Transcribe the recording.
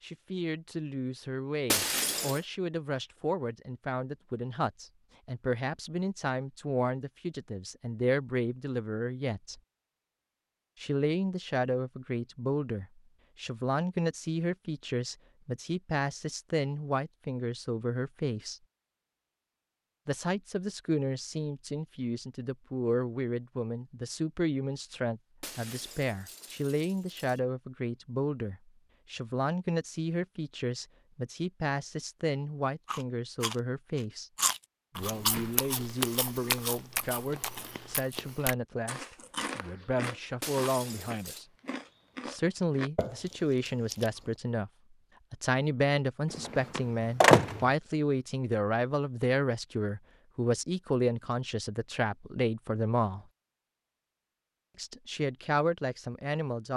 She feared to lose her way, or she would have rushed forward and found that wooden hut, and perhaps been in time to warn the fugitives and their brave deliverer yet. She lay in the shadow of a great boulder. Chauvelin could not see her features, but he passed his thin, white fingers over her face. The sights of the schooner seemed to infuse into the poor, wearied woman the superhuman strength of despair. She lay in the shadow of a great boulder. Chauvelin could not see her features, but he passed his thin, white fingers over her face. "Well, you lazy, lumbering old coward," said Chauvelin at last. "You had better shuffle along behind us." Certainly, the situation was desperate enough. A tiny band of unsuspecting men, quietly awaiting the arrival of their rescuer, who was equally unconscious of the trap laid for them all. Next, she had cowered like some animal dog